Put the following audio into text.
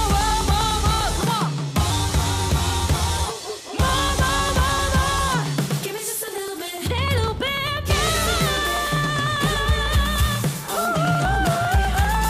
(no speech)